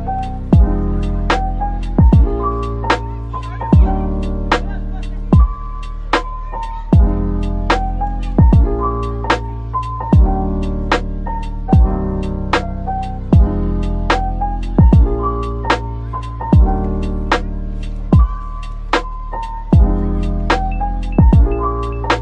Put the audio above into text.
(no speech)